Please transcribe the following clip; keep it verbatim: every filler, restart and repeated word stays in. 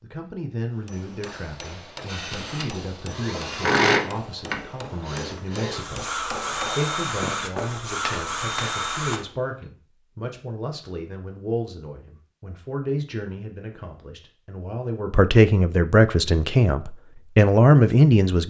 The company then renewed their trapping and continued it up the hill toward opposite the copper mines of New Mexico. Faithful Buck, drawing into the tent, kept up a furious barking, much more lustily than when wolves annoyed him. When four days' journey had been accomplished, and while they were partaking of their breakfast in camp, an alarm of Indians was